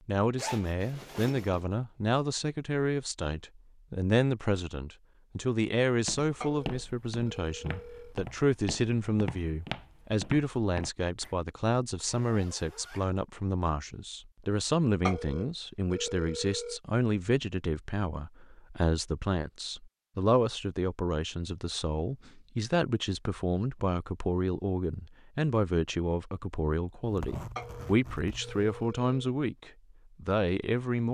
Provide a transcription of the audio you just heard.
Now it is the mayor, then the governor, now the Secretary of State, and then the President, until the air is so full of misrepresentation that truth is hidden from the view, as beautiful landscapes by the clouds of summer insects blown up from the marshes. There are some living things in which there exists only vegetative power, as the plants. The lowest of the operations of the soul is that which is performed by a corporeal organ, and by virtue of a corporeal quality. We preach 3 or 4 times a week, they every morning.